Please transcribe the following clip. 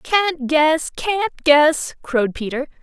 Can't guess, crowed Peter.